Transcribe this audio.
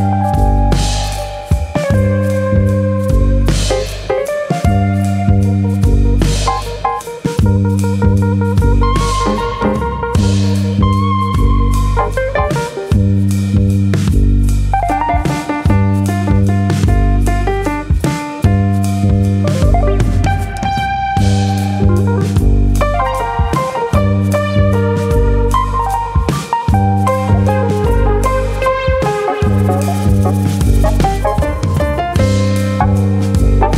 (no speech)